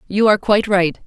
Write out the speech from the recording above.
You are quite right.